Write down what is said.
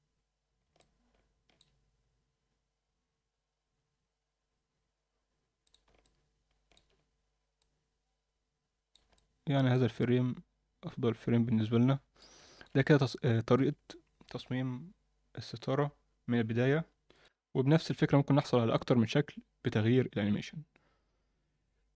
يعني هذا الفريم افضل فريم بالنسبة لنا. ده كده طريقة تصميم الستارة من البداية، وبنفس الفكرة ممكن نحصل على اكتر من شكل بتغيير الانيميشن.